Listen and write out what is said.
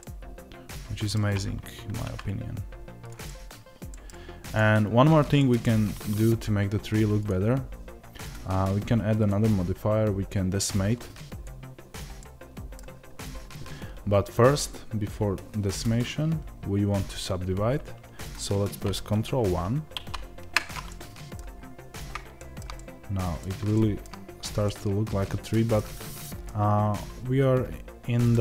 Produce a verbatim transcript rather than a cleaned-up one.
which is amazing in my opinion. And one more thing we can do to make the tree look better, uh, we can add another modifier, we can decimate. But first, before decimation, we want to subdivide. So let's press control one. Now it really starts to look like a tree, but uh, we are in the